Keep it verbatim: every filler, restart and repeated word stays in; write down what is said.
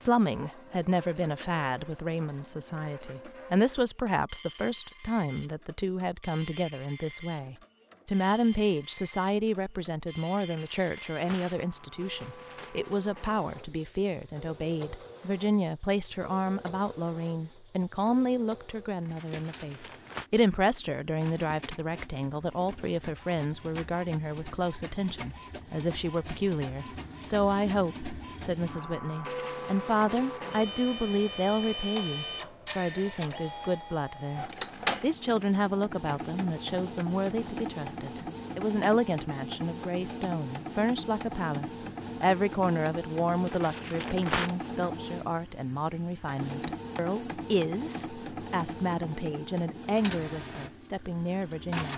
Slumming had never been a fad with Raymond's society, and this was perhaps the first time that the two had come together in this way. To Madame Page, society represented more than the church or any other institution. It was a power to be feared and obeyed. Virginia placed her arm about Laurine and calmly looked her grandmother in the face. It impressed her during the drive to the rectangle that all three of her friends were regarding her with close attention, as if she were peculiar. "So I hope," said Missus Whitney. "And, Father, I do believe they'll repay you, for I do think there's good blood there. These children have a look about them that shows them worthy to be trusted." It was an elegant mansion of gray stone, furnished like a palace, every corner of it warm with the luxury of painting, sculpture, art, and modern refinement. "Earl is?" asked Madame Page in an angry whisper, stepping near Virginia.